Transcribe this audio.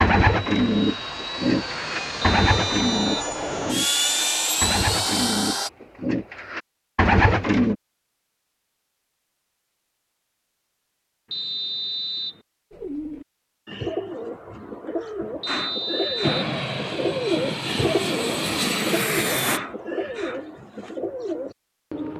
(no speech)